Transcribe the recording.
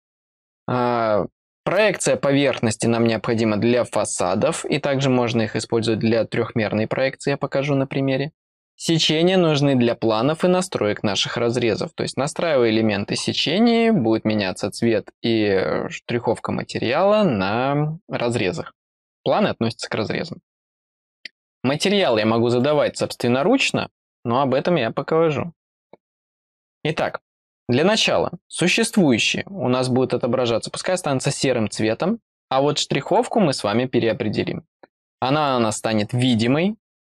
Проекция поверхности нам необходима для фасадов, и также можно их использовать для трехмерной проекции, я покажу на примере. Сечения нужны для планов и настроек наших разрезов, то есть настраивая элементы сечения, будет меняться цвет и штриховка материала на разрезах. Планы относятся к разрезам. Материал я могу задавать собственноручно, но об этом я покажу. Итак, для начала существующие у нас будут отображаться, пускай останутся серым цветом, а вот штриховку мы с вами переопределим. Она у нас станет видимой,